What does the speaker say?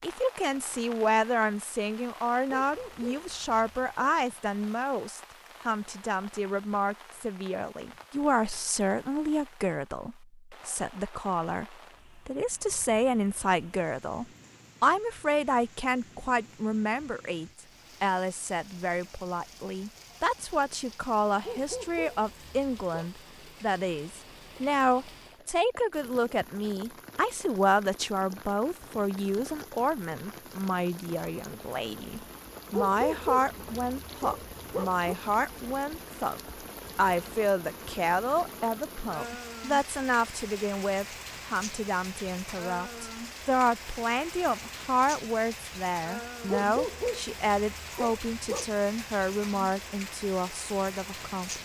If you can't see whether I'm singing or not, you've sharper eyes than most, Humpty Dumpty remarked severely. You are certainly a girdle, said the caller. That is to say, an inside girdle. I'm afraid I can't quite remember it, Alice said very politely. That's what you call a history of England, that is. Now, take a good look at me. I see well that you are both for use and ornament, my dear young lady. My heart went pop, my heart went thump. I feel the kettle at the pump. That's enough to begin with, Humpty Dumpty interrupted. There are plenty of hard words there. No, she added, hoping to turn her remark into a sort of a compliment.